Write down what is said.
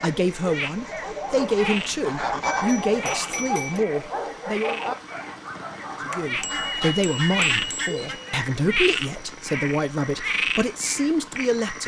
I gave her 1. They gave him 2. You gave us 3 or more. They all to you, though they were mine before. I haven't opened it yet, said the White Rabbit, but it seems to be a letter.